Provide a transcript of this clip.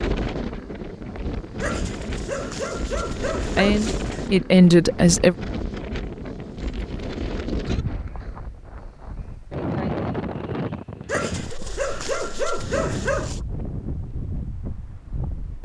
And it ended as